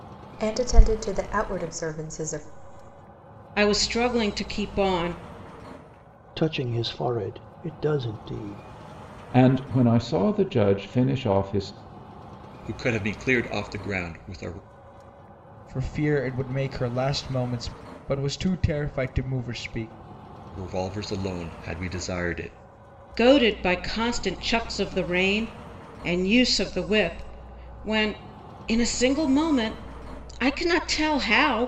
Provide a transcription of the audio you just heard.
and attended to the outward observances of... I was struggling to keep on. Touching his forehead, it does indeed. And when I saw the judge finish off his... Who could have been cleared off the ground with a... For fear it would make her last moments, but was too terrified to move or speak. Revolvers alone, had we desired it. Goaded by constant chucks of the rein and use of the whip, when, in a single moment, I cannot tell how,